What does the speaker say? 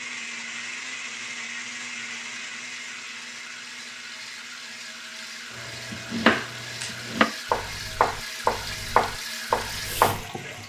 (no speech)